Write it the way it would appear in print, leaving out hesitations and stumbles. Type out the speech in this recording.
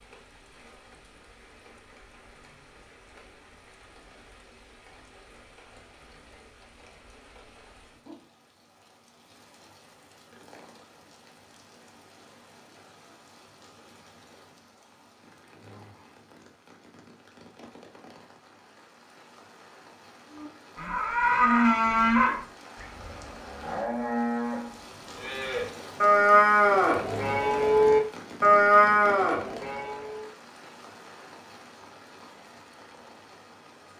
(no speech)